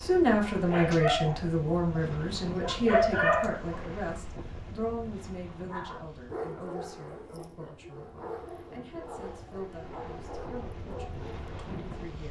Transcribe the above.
Soon after the migration to the warm rivers, in which he had taken part like the rest, Brone was made village elder and overseer of Bourg and had since filled that post irreproachably for 23 years.